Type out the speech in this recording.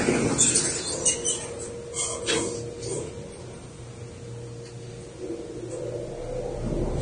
(no speech)